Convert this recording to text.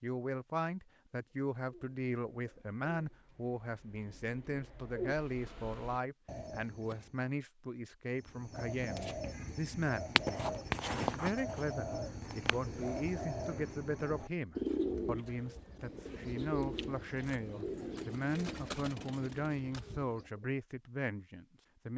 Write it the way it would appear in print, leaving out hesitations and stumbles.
you will find that you have to deal with a man who has been sentenced to the galleys for life and who has managed to escape from Cayenne. This man is very clever. It won't be easy to get the better of him. Convinced that she knows Lacheneur, the man upon whom the dying soldier breathed vengeance, the